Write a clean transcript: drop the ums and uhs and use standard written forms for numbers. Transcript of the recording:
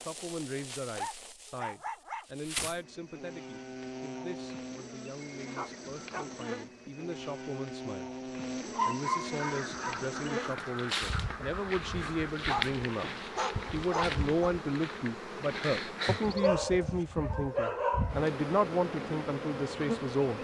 Shopwoman raised her eyes, sighed, and inquired sympathetically if this was the young lady's first confinement. Even the shopwoman smiled, and Mrs. Saunders, addressing the shopwoman, said, "Never would she be able to bring him up. He would have no one to look to but her. Talking to you saved me from thinking, and I did not want to think until this race was over."